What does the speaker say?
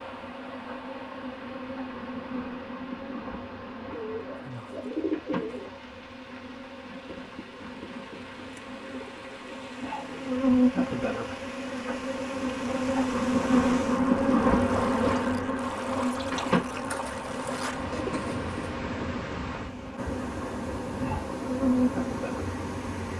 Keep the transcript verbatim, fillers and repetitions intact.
That's better.